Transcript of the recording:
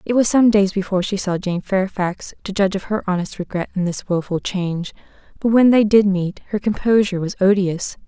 It was some days before she saw Jane Fairfax, to judge of her honest regret in this woeful change, but when they did meet, her composure was odious.